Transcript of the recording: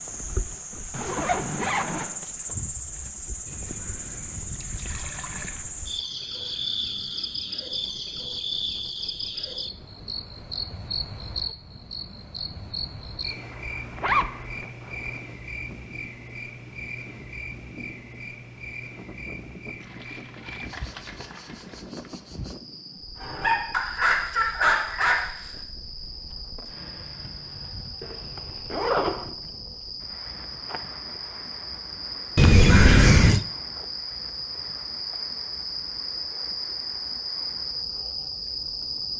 (no speech)